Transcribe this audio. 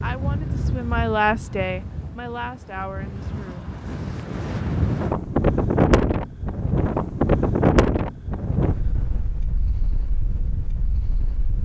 I wanted to spend my last day, my last hour in this room.